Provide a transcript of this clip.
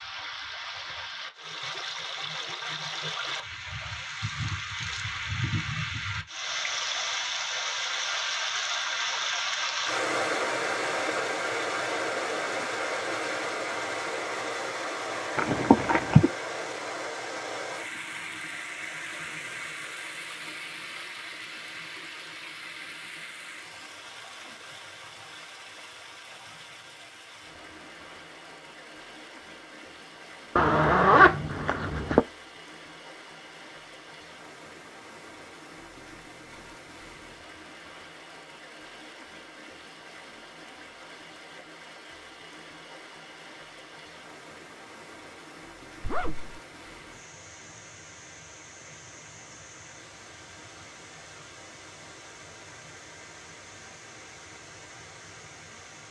(no speech)